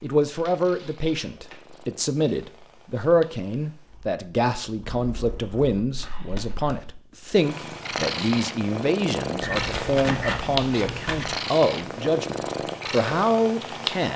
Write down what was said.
It was forever the patient. It submitted. The hurricane, that ghastly conflict of winds, was upon it. Think that these evasions are performed upon the account of judgment. For how can